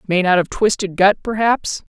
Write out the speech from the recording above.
Made out of twisted gut, perhaps?